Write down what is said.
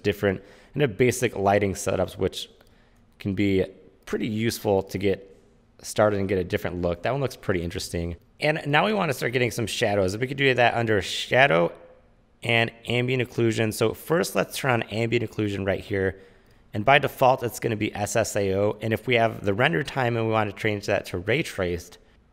different basic lighting setups, which can be pretty useful to get started and get a different look. That one looks pretty interesting. And now we want to start getting some shadows. We could do that under shadow and ambient occlusion. So first let's turn on ambient occlusion right here. And by default, it's going to be SSAO. And if we have the render time and we want to change that to ray traced,